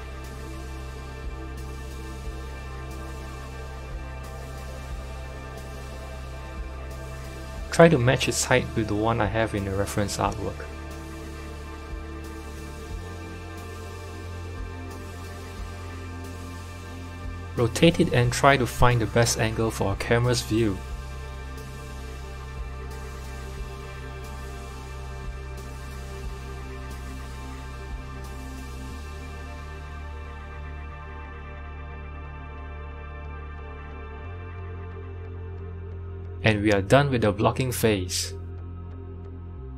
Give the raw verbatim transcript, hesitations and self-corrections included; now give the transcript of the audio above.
Try to match its height with the one I have in the reference artwork. Rotate it and try to find the best angle for a camera's view. And we are done with the blocking phase.